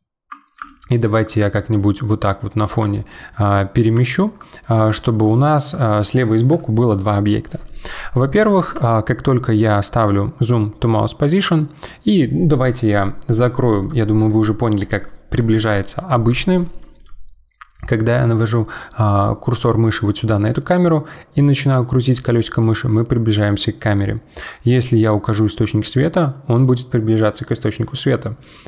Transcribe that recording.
И давайте я как-нибудь вот так вот на фоне перемещу, чтобы у нас слева и сбоку было два объекта. Во-первых, как только я ставлю Zoom to Mouse Position, и давайте я закрою, я думаю, вы уже поняли, как приближается обычный, когда я навожу курсор мыши вот сюда на эту камеру и начинаю крутить колесико мыши, мы приближаемся к камере. Если я укажу источник света, он будет приближаться к источнику света.